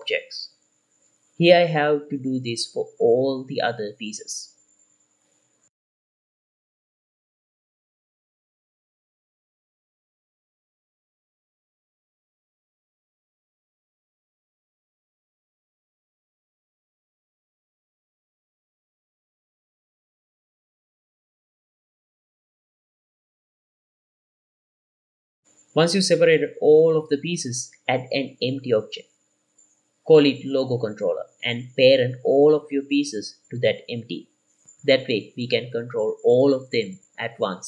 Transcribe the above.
objects. Here I have to do this for all the other pieces. Once you separated all of the pieces, add an empty object. Call it logo controller and parent all of your pieces to that empty. That way we can control all of them at once.